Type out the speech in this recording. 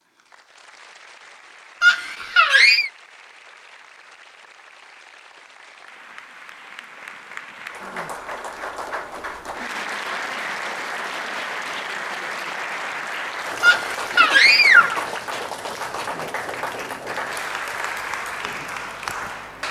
(no speech)